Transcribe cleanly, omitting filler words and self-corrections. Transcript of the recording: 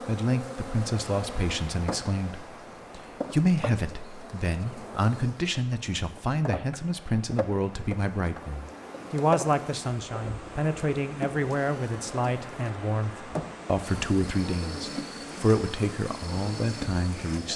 At length the princess lost patience and exclaimed, "You may have it, then, on condition that you shall find the handsomest prince in the world to be my bridegroom." He was like the sunshine, penetrating everywhere with its light and warmth. Off for 2 or 3 days, for it would take her all that time to reach